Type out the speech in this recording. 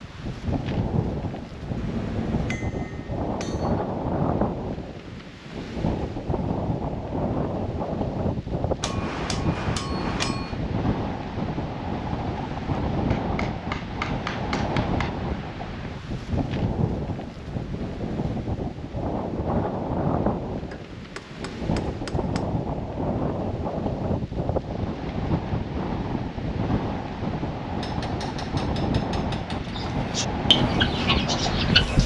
(no speech)